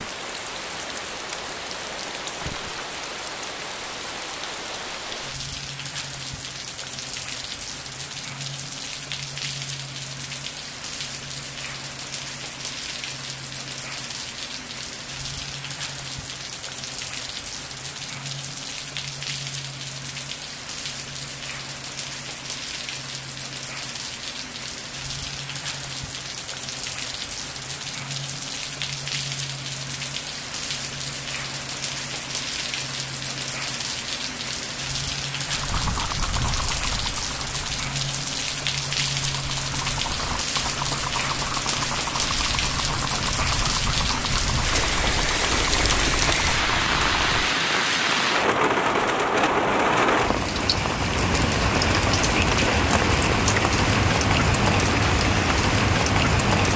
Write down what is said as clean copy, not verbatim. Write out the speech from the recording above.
(no speech)